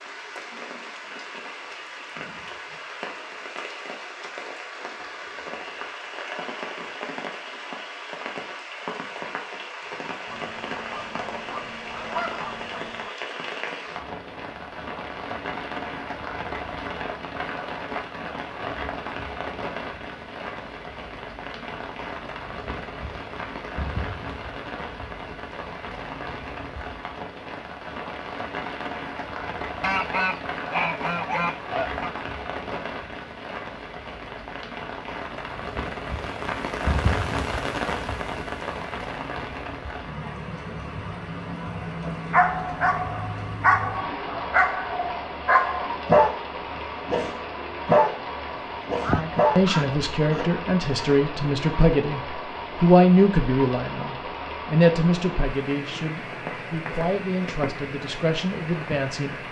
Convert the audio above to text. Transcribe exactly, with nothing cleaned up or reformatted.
Of his character and history to Mister Peggotty, who I knew could be relied on, and yet to Mister Peggotty should be quietly entrusted the discretion of advancing